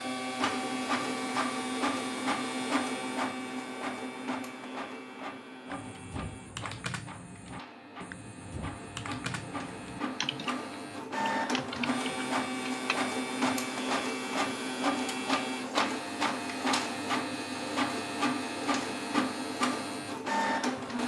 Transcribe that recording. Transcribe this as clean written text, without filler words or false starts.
(no speech)